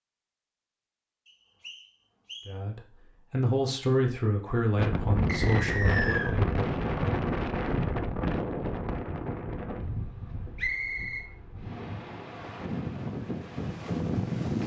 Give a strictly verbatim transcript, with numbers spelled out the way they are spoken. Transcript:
Dad, and the whole story threw a queer light upon the social and political.